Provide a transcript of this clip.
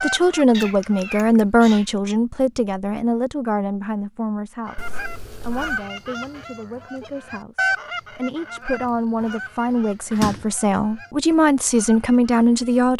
The children of the wigmaker and the Burney children played together in a little garden behind the former's house. And one day they went into the wigmaker's house, and each put on one of the fine wigs he had for sale. "Would you mind, Susan, coming down into the yard